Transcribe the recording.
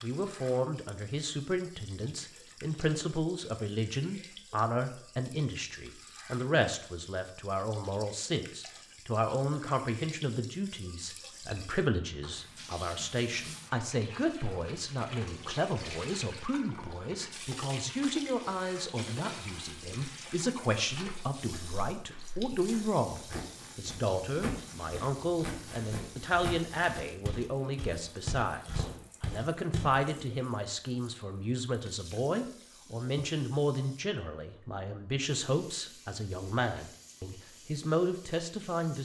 We were formed under his superintendence in principles of religion, honor, and industry, and the rest was left to our own moral sense, to our own comprehension of the duties and privileges of our station. I say good boys, not merely clever boys or prudent boys, because using your eyes or not using them is a question of doing right or doing wrong. His daughter, my uncle, and an Italian abbé were the only guests besides. I never confided to him my schemes for amusement as a boy, or mentioned more than generally my ambitious hopes as a young man. His mode of testifying